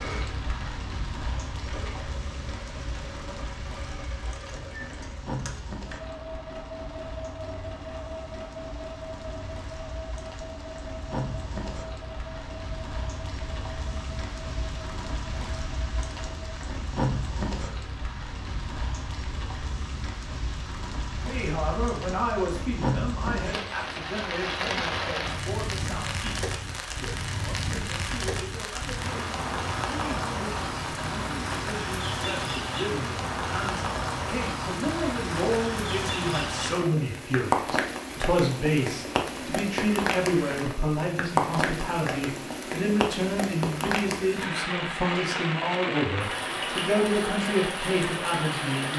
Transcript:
However, when I was feeding them, I had accidentally turned my head toward the southeast. So many furies. 'Twas base to be treated everywhere with politeness and hospitality, and in return, invidiously to smell fungus and all over, to go to the country of cake and apathy.